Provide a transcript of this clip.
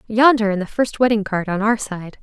Yonder in the first wedding cart on our side.